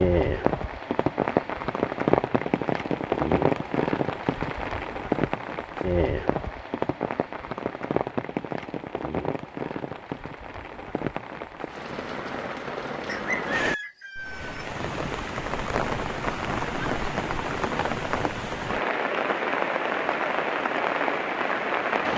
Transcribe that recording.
(no speech)